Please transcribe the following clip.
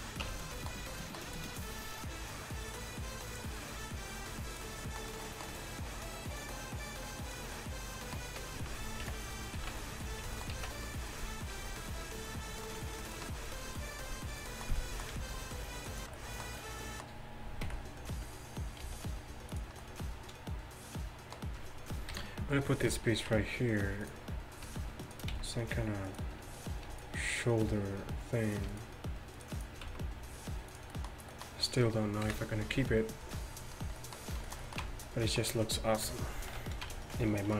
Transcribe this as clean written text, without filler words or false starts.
I'm gonna put this piece right here, some kind of shoulder thing. Still don't know if I'm gonna keep it, but it just looks awesome in my mind.